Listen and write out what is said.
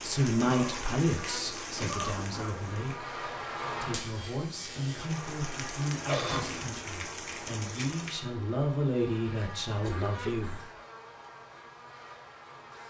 "Sir Knight Peleus," said the damsel of the lake, "take your horse and come forth with me out of this country, and ye shall love a lady that shall love you."